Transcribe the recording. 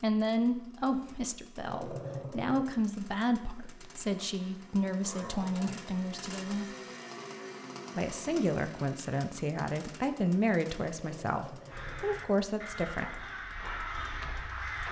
And then, oh, Mr. Bell, now comes the bad part, said she, nervously twining her fingers together. By a singular coincidence, he added, I've been married twice myself, but of course that's different.